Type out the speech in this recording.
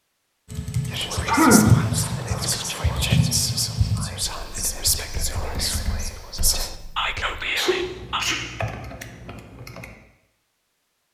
I can be